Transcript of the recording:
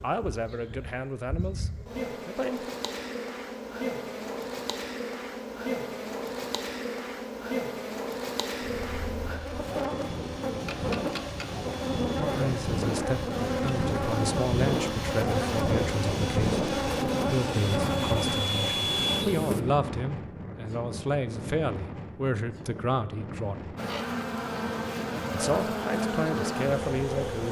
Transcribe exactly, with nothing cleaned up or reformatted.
I was ever a good hand with animals. But as I stepped out upon a small ledge which led from the entrance of the cave, filled me with consternation. We all loved him, and our slaves fairly worshipped the ground he trod. And so I explained as carefully as I could